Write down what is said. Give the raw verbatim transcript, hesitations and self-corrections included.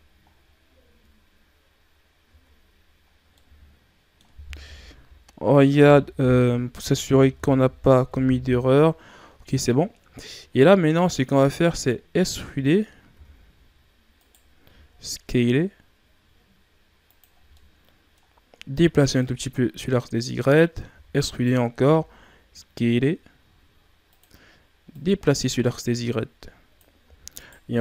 On regarde euh, pour s'assurer qu'on n'a pas commis d'erreur. Ok, c'est bon. Et là, maintenant, ce qu'on va faire, c'est extruder, scaler, déplacer un tout petit peu sur l'axe des Y, extruder encore, scaler, déplacer sur l'axe des Y.